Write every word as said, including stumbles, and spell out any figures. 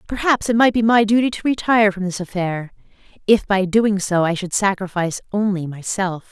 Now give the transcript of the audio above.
Perhaps it might be my duty to retire from this affair, if by doing so I should sacrifice only myself.